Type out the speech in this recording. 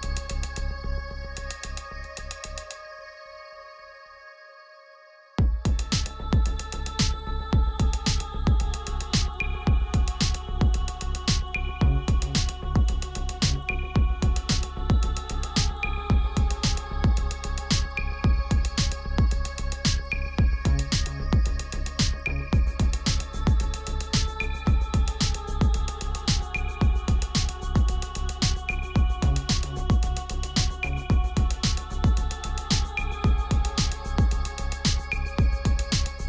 (no speech)